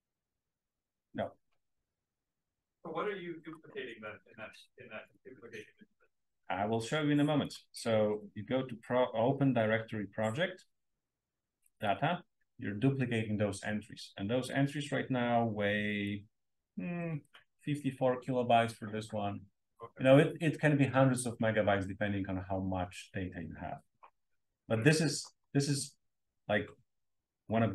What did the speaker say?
No. So what are you duplicating then in that duplication? I will show you in a moment. So you go to Open Directory Project, Data. You're duplicating those entries. And those entries right now weigh 54 kilobytes for this one. Okay. You know, it can be hundreds of megabytes depending on how much data you have. But this is like one of